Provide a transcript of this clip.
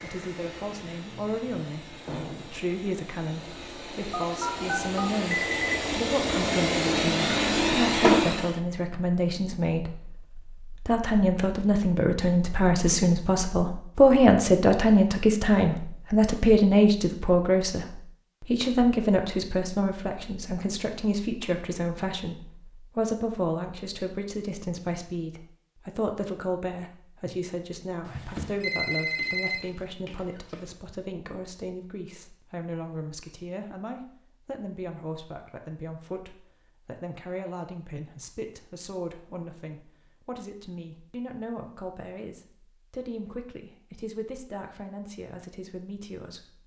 Does he got a false name or a real name? True, he is a canon. If false, he is some unknown. But what comes from the king? D'Artagnan settled and his recommendations made. D'Artagnan thought of nothing but returning to Paris as soon as possible. Before he answered, D'Artagnan took his time, and that appeared an age to the poor grocer. Each of them given up to his personal reflections and constructing his future after his own fashion, was above all anxious to abridge the distance by speed. I thought little Colbert, as you said just now, had passed over that love and left the impression upon it of a spot of ink or a stain of grease. I am no longer a musketeer, am I? Let them be on horseback, let them be on foot, let them carry a larding pin, a spit, a sword, or nothing. What is it to me? I do not know what Colbert is. Study him quickly. It is with this dark financier as it is with meteors.